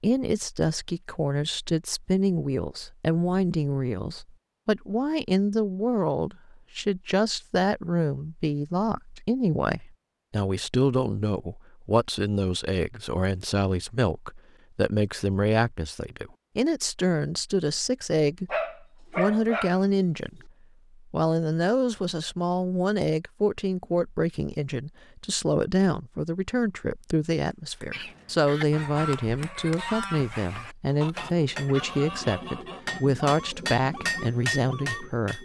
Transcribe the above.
In its dusky corners stood spinning wheels and winding reels. But why in the world should just that room be locked anyway? Now we still don't know what's in those eggs or in Sally's milk that makes them react as they do. In its stern stood a 6-egg, 100-gallon engine, while in the nose was a small 1-egg, 14-quart braking engine to slow it down for the return trip through the atmosphere. So they invited him to accompany them, an invitation which he accepted with arched back and resounding purr.